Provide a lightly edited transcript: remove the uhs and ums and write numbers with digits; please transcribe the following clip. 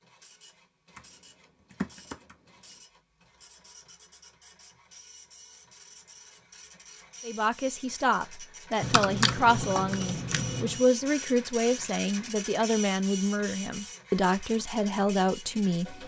Hey, Bacchus, he stopped. That fella, he crossed along me, which was the recruit's way of saying that the other man would murder him. The doctors had held out to me